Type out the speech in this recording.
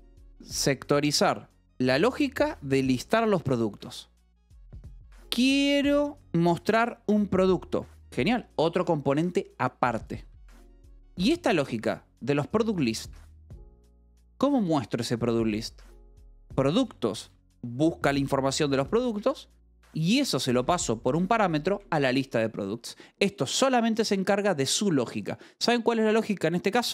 sectorizar la lógica de listar los productos. Quiero mostrar un producto. Genial, otro componente aparte. Y esta lógica de los product list, ¿cómo muestro ese product list? Productos, busca la información de los productos y eso se lo paso por un parámetro a la lista de products. Esto solamente se encarga de su lógica. ¿Saben cuál es la lógica en este caso?